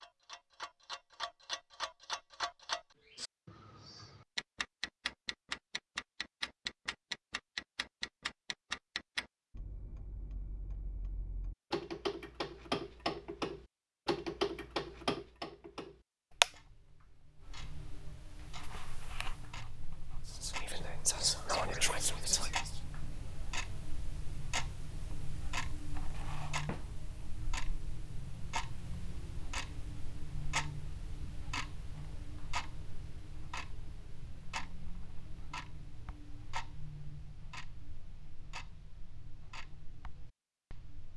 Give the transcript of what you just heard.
(no speech)